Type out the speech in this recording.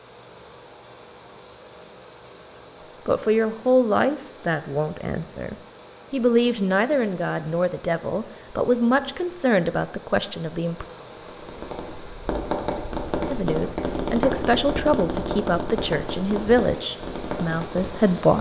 But for your whole life that won't answer. He believed neither in God nor the devil, but was much concerned about the question of the revenues, and took special trouble to keep up the church in his village. Malthus had bought